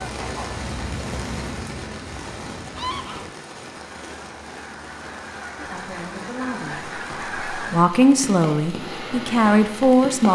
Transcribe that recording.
Walking slowly, he carried 4 small